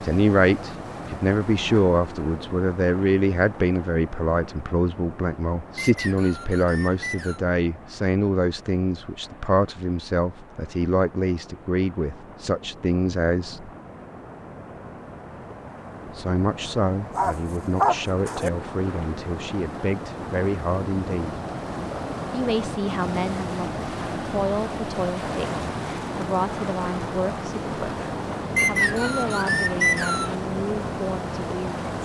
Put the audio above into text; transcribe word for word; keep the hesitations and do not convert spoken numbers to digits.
At any rate, you'd never be sure afterwards whether there really had been a very polite and plausible black mole sitting on his pillow most of the day, saying all those things which the part of himself that he liked least agreed with, such things as, so much so that he would not show it to Elfrida until she had begged very hard indeed. You may see how men have loved, toil for toil's sake, have wrought to divine work super work, have worn their lives away in new forms of weariness.